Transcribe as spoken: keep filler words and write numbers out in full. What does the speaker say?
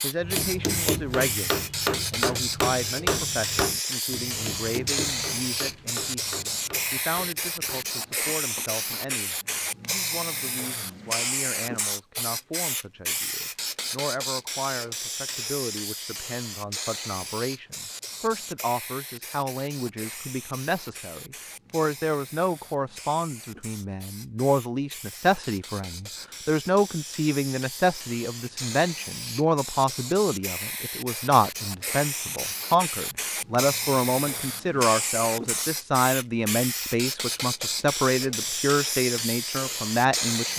His education was irregular, and though he tried many professions, including engraving, music, and teaching, he found it difficult to support himself in any of them. This is one of the reasons why mere animals cannot form such ideas, nor ever acquire the perfectibility which depends on such an operation. First it offers is how languages could become necessary, for as there was no correspondence between men, nor the least necessity for any, there is no conceiving the necessity of this invention, nor the possibility of it, if it was not indispensable. Conquered. Let us for a moment consider ourselves at this side of the immense space which must have separated the pure state of nature from that in which